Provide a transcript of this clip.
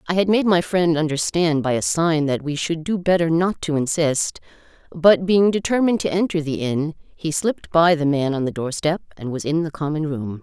I had made my friend understand by a sign that we should do better not to insist, but being determined to enter the inn, he slipped by the man on the doorstep and was in the common room.